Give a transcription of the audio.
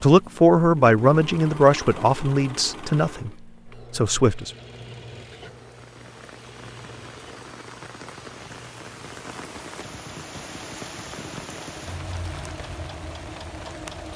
To look for her by rummaging in the brushwood often leads to nothing. So swift is her.